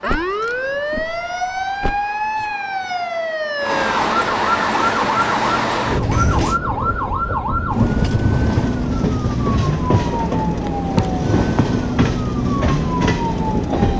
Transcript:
(no speech)